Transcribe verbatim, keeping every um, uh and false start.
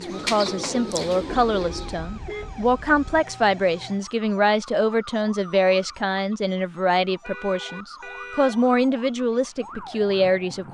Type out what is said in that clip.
will cause a simple or colorless tone, while complex vibrations giving rise to overtones of various kinds and in a variety of proportions cause more individualistic peculiarities of